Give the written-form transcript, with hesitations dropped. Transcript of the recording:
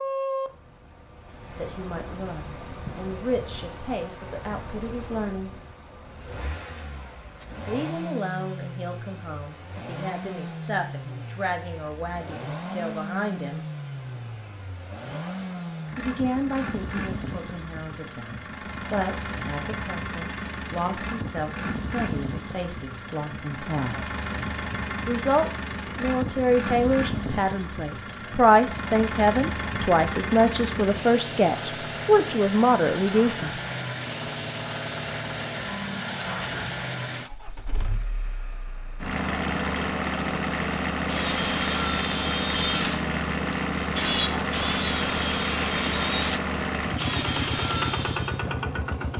that he might learn, and rich should pay for the output of his learning. Leave him alone and he'll come home, if he has any stuff in him dragging or wagging his tail behind him. He began by thinking of Torpenhow's advice, but, as of custom, lost himself in study of the faces flocking past. Result: military tailor's pattern plate. Price, thank heaven, twice as much as for the first sketch, which was moderately decent.